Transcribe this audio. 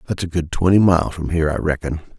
That's a good 20 miles from here, I reckon.